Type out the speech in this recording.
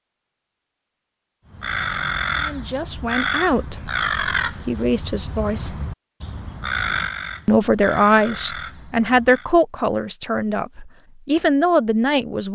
"Time just went out," he raised his voice over their eyes and had their coat collars turned up, even though the night was